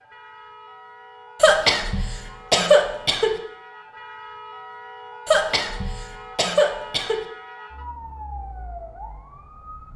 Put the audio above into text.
(no speech)